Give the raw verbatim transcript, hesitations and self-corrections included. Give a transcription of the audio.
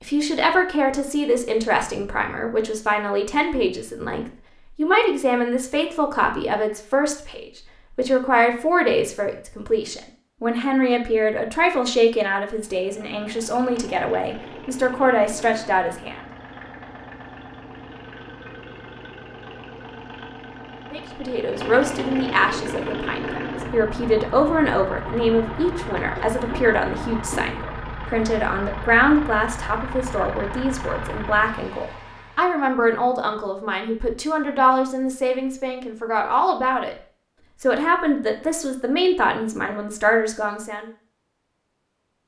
If you should ever care to see this interesting primer, which was finally ten pages in length, you might examine this faithful copy of its first page, which required four days for its completion. When Henry appeared, a trifle shaken out of his daze and anxious only to get away, Mister Cordyce stretched out his hand. Baked potatoes roasted in the ashes of the pine cones. He repeated over and over the name of each winner as it appeared on the huge signboard. Printed on the ground glass top of his door were these words in black and gold. I remember an old uncle of mine who put two hundred dollars in the savings bank and forgot all about it. So it happened that this was the main thought in his mind when the starter's gong sounded.